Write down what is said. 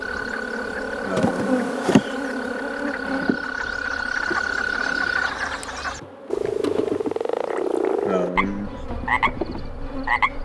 (no speech)